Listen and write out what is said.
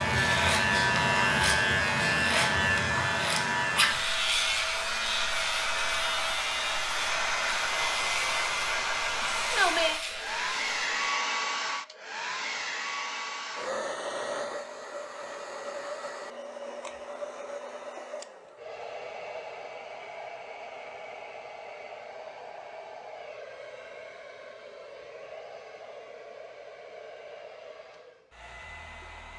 (no speech)